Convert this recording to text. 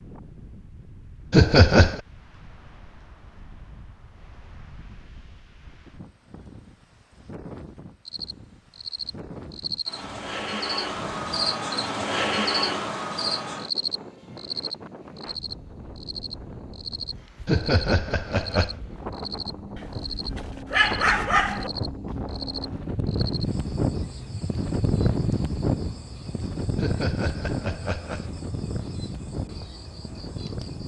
(no speech)